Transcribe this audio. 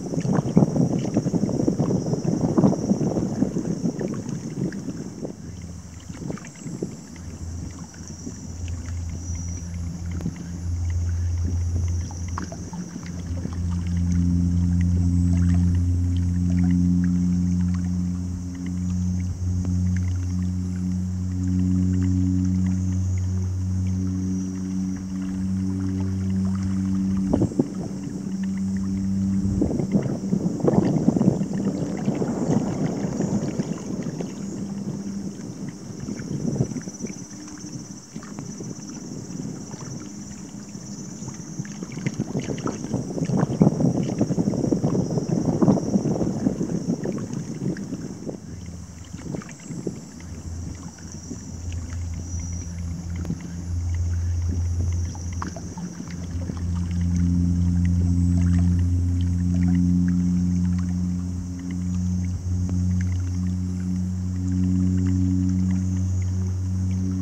(no speech)